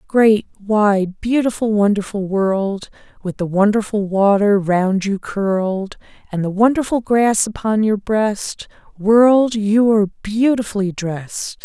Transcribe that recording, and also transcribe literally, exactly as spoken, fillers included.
great, wide, beautiful, wonderful world, with the wonderful water round you curled, and the wonderful grass upon your breast, world, you are beautifully dressed.